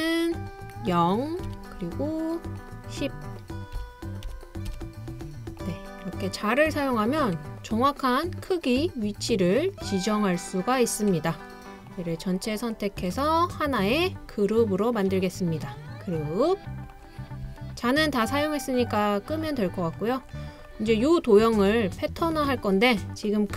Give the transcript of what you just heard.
0 그리고 10. 네, 이렇게 자를 사용하면 정확한 크기, 위치를 지정할 수가 있습니다. 얘를 전체 선택해서 하나의 그룹으로 만들겠습니다. 그룹. 자는 다 사용했으니까 끄면 될 것 같고요. 이제 이 도형을 패턴화 할 건데 지금